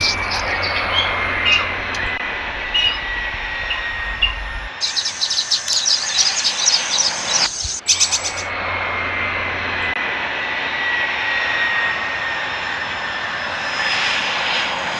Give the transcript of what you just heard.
(no speech)